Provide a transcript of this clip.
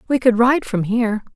We could ride from here.